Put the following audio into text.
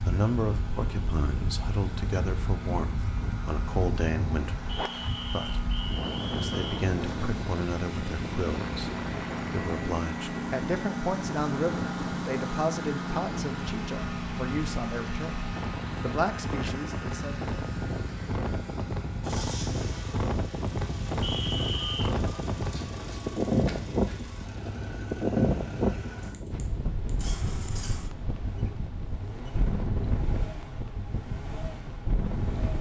A number of porcupines huddled together for warmth on a cold day in winter, but as they began to prick one another with their quills, they were obliged. At different points down the river, they deposited pots of chicha for use on their return. The black species is said to have...